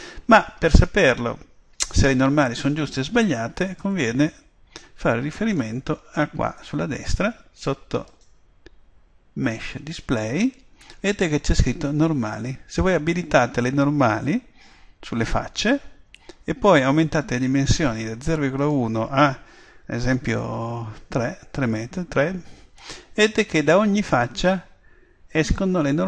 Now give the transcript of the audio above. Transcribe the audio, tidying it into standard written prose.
Ma per saperlo, se le normali sono giuste o sbagliate, conviene fare riferimento a qua sulla destra, sotto Mesh Display, vedete che c'è scritto normali. Se voi abilitate le normali sulle facce e poi aumentate le dimensioni da 0,1 a, ad esempio, 3 metri, vedete che da ogni faccia escono le normali.